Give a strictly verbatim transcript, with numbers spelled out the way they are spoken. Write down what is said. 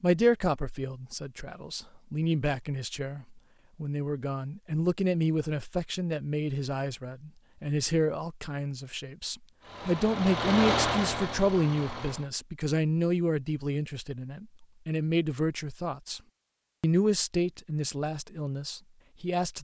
"My dear Copperfield," said Traddles, leaning back in his chair when they were gone, and looking at me with an affection that made his eyes red, and his hair all kinds of shapes, "I don't make any excuse for troubling you with business, because I know you are deeply interested in it, and it may divert your thoughts." He knew his state in this last illness. He asked